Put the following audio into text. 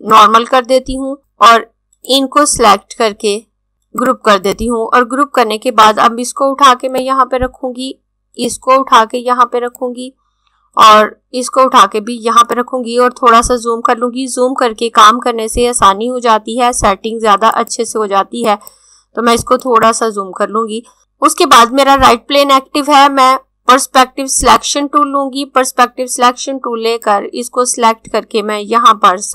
Normal कर देती हूँ और इनको सिलेक्ट करके ग्रुप कर देती हूँ। और ग्रुप करने के बाद अब इसको उठा के मैं यहाँ पे रखूंगी, इसको उठा के यहाँ पे रखूंगी और इसको उठा के भी यहाँ पे रखूंगी और थोड़ा सा जूम कर लूंगी। जूम करके काम करने से आसानी हो जाती है, सेटिंग ज़्यादा अच्छे से हो जाती है। तो मैं इसको थोड़ा सा जूम कर लूंगी। उसके बाद मेरा राइट प्लेन एक्टिव है, मैं पर्सपेक्टिव सिलेक्शन टूल लूंगी। पर्सपेक्टिव सिलेक्शन टूल लेकर इसको सिलेक्ट करके मैं यहाँ पर